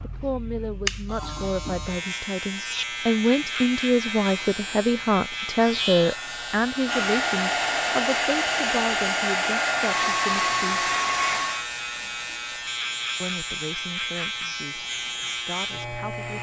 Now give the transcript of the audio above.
The poor miller was much horrified by these tidings, and went in to his wife with a heavy heart to tell her and his relations of the faithful bargain he had just struck with Dimitri. When with the racing currents of Zeus, God was palpably